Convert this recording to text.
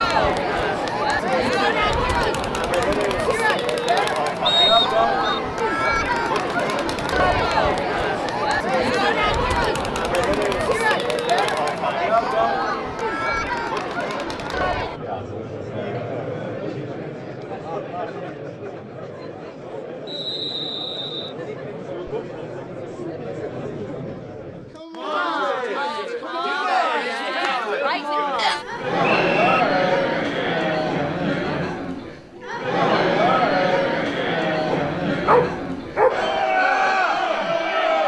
(no speech)